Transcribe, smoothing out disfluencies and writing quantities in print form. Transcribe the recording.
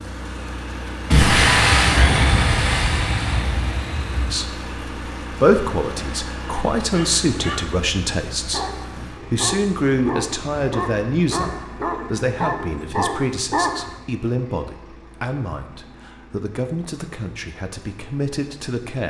Both qualities quite unsuited to Russian tastes, who soon grew as tired of their new Tsar as they had been of his predecessors, feeble in body and mind, that the government of the country had to be committed to the care